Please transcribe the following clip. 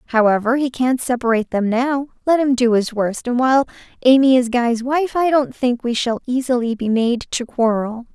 However, he can't separate them now. Let him do his worst, and while Amy is Guy's wife, I don't think we shall easily be made to quarrel.